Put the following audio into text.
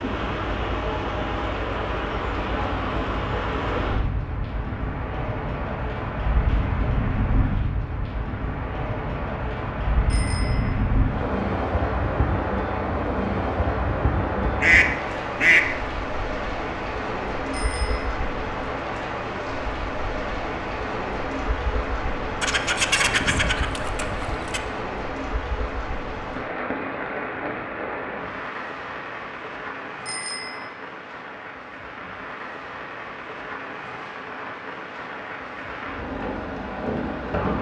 (no speech)